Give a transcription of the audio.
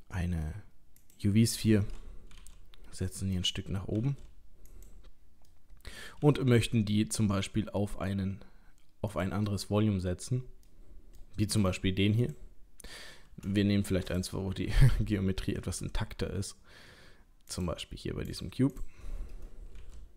eine UV-Sphere, setzen hier ein Stück nach oben und möchten die zum Beispiel auf ein anderes Volume setzen, wie zum Beispiel den hier. Wir nehmen vielleicht eins, wo die Geometrie etwas intakter ist, zum Beispiel hier bei diesem Cube.